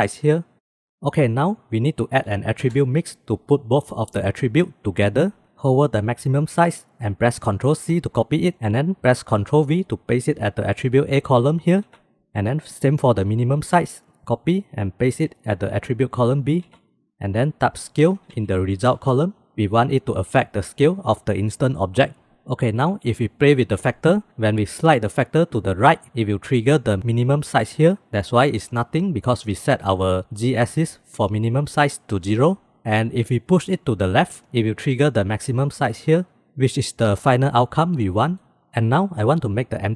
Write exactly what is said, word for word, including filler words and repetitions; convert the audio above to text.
size here. Okay, now we need to add an attribute mix to put both of the attributes together. Hover the maximum size and press control C to copy it, and then press control V to paste it at the attribute A column here. And then same for the minimum size. Copy and paste it at the attribute column B. And then tap scale in the result column. We want it to affect the scale of the instance object. Okay, now if we play with the factor, when we slide the factor to the right, it will trigger the minimum size here. That's why it's nothing, because we set our z-axis for minimum size to zero. And if we push it to the left, it will trigger the maximum size here, which is the final outcome we want. And now I want to make the empty